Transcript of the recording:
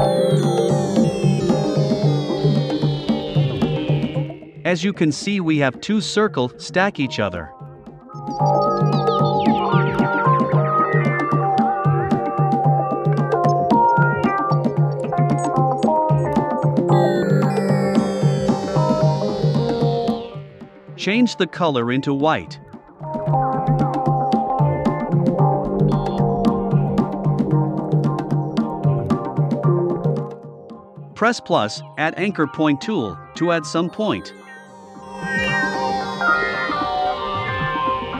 As you can see, we have 2 circles stack each other. Change the color into white. Press plus at anchor point tool to add some point.